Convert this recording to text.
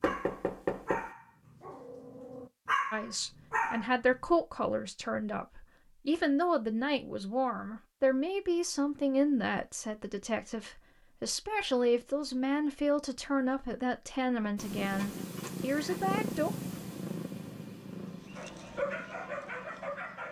and had their coat collars turned up. Even though the night was warm. There may be something in that, said the detective, especially if those men fail to turn up at that tenement again. Here's a back door.